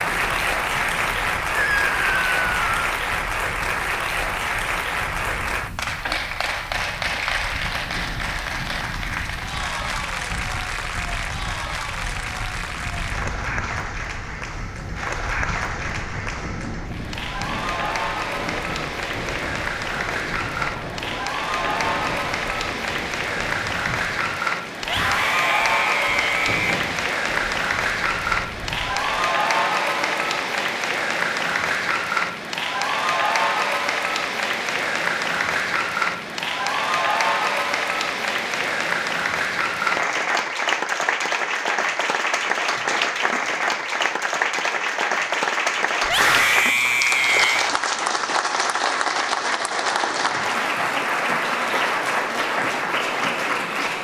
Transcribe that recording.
(no speech)